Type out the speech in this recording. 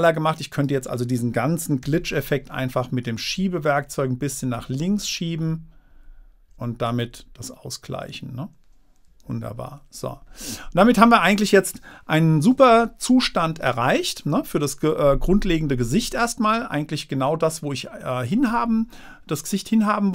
gemacht. Ich könnte jetzt also diesen ganzen Glitch-Effekt einfach mit dem Schiebewerkzeug ein bisschen nach links schieben und damit das ausgleichen, ne? Wunderbar. So. Und damit haben wir eigentlich jetzt einen super Zustand erreicht, ne, für das grundlegende Gesicht erstmal. Eigentlich genau das, wo ich das Gesicht hinhaben